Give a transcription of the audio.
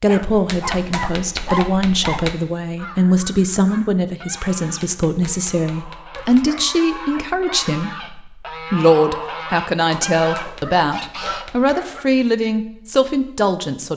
Galliport had taken post at a wine shop over the way and was to be summoned whenever his presence was thought necessary. And did she encourage him? Lord, how can I tell? About a rather free-living, self-indulgent sort